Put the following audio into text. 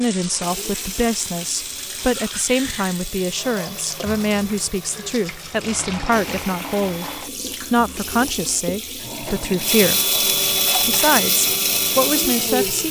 himself with the baseness, but at the same time with the assurance of a man who speaks the truth, at least in part, if not wholly, not for conscience sake, but through fear. Besides, what was Mousseps